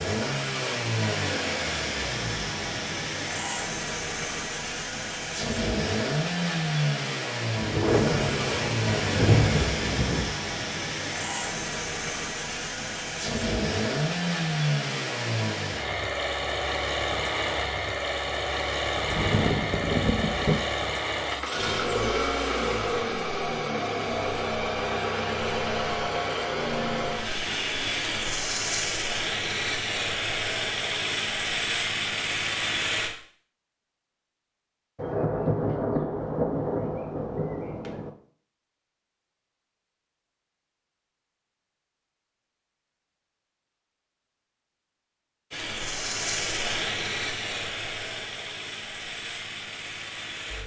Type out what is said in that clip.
(no speech)